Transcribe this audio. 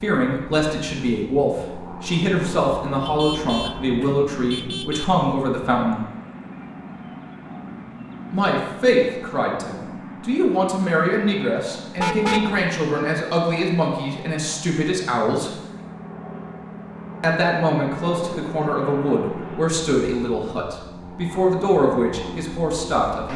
Fearing lest it should be a wolf, she hid herself in the hollow trunk of a willow tree which hung over the fountain. "My faith," cried Tim, "do you want to marry a negress and give me grandchildren as ugly as monkeys and as stupid as owls?" At that moment, close to the corner of a wood, where stood a little hut, before the door of which his horse stopped of